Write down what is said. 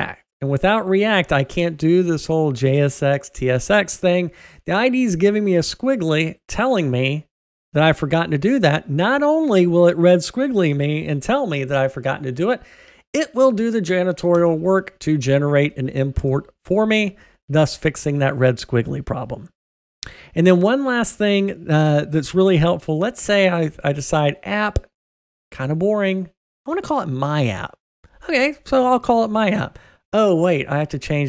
React. And without React, I can't do this whole JSX, TSX thing. The IDE is giving me a squiggly telling me that I've forgotten to do that. Not only will it red squiggly me and tell me that I've forgotten to do it, it will do the janitorial work to generate an import for me, thus fixing that red squiggly problem. And then one last thing that's really helpful. Let's say I decide app, kind of boring. I want to call it my app. Okay, so I'll call it my app. Oh, wait, I have to change